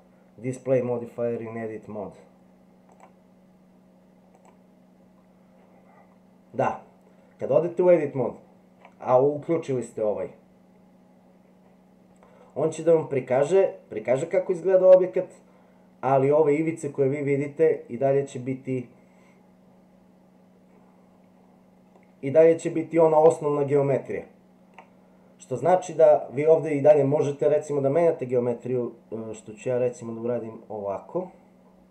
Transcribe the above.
display modifier in edit mode. Da, kad odete u edit mod, a uključili ste ovaj, on će da vam prikaže kako izgleda objekat, ali ove ivice koje vi vidite i dalje će biti ona osnovna geometrija. Što znači da vi ovde i dalje možete recimo da menjate geometriju, što ću ja recimo da uradim ovako.